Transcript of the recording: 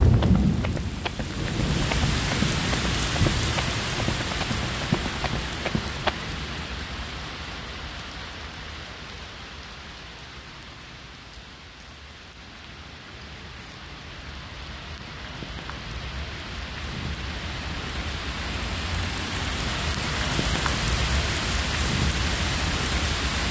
(no speech)